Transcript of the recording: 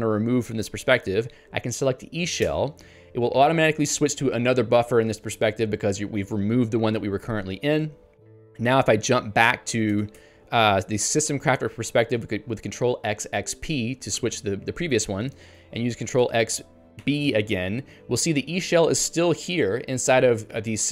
removed from this perspective, I can select eShell. It will automatically switch to another buffer in this perspective because we've removed the one that we were currently in. Now, if I jump back to the System Crafter perspective with Control X XP to switch the previous one and use Control X B again, we'll see the eShell is still here inside of the